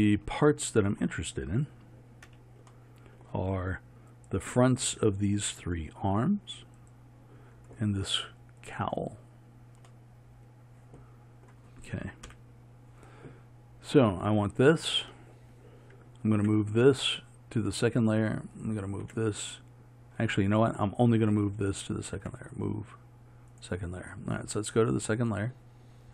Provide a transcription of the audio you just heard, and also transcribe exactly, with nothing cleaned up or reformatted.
The parts that I'm interested in are the fronts of these three arms and this cowl. Okay. So I want this. I'm going to move this to the second layer. I'm going to move this. Actually, you know what? I'm only going to move this to the second layer. Move, second layer. All right, so let's go to the second layer.